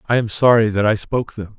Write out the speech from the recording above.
I am sorry that I spoke them.